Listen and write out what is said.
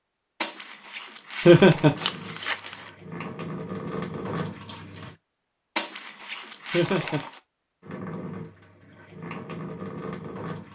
(no speech)